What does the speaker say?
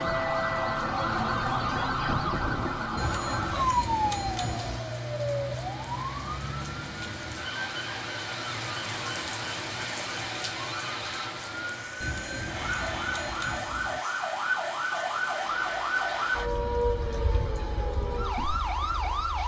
(no speech)